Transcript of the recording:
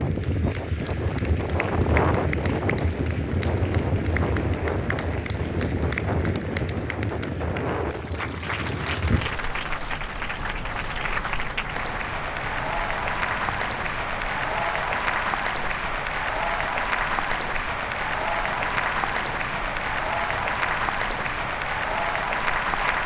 (no speech)